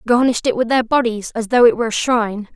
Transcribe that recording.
garnished it with their bodies as though it were a shrine.